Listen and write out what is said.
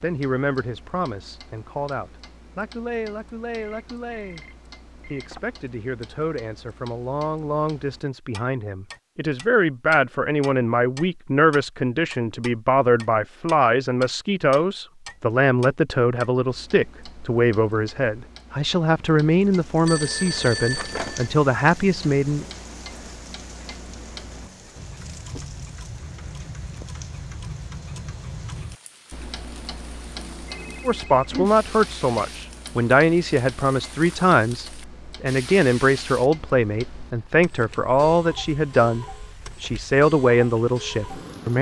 Then he remembered his promise and called out, "Lakule, lakule, lakule." He expected to hear the toad answer from a long, long distance behind him. "It is very bad for anyone in my weak, nervous condition to be bothered by flies and mosquitoes." The lamb let the toad have a little stick to wave over his head. "I shall have to remain in the form of a sea serpent until the happiest maiden..." "Your spots will not hurt so much." When Dionysia had promised 3 times, and again embraced her old playmate, and thanked her for all that she had done, she sailed away in the little ship.